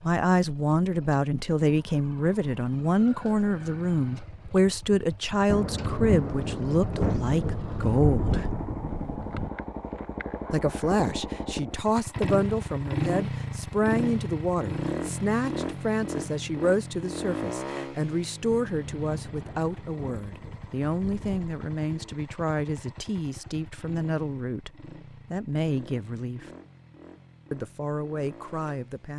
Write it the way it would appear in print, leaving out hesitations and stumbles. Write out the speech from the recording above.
My eyes wandered about until they became riveted on one corner of the room, where stood a child's crib which looked like gold. Like a flash, she tossed the bundle from her head, sprang into the water, snatched Frances as she rose to the surface, and restored her to us without a word. The only thing that remains to be tried is a tea steeped from the nettle root. That may give relief. The faraway cry of the panther.